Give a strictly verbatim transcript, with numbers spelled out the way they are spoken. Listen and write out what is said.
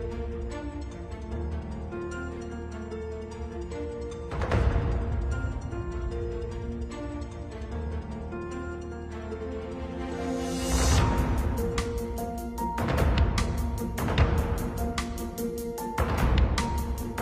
(no speech)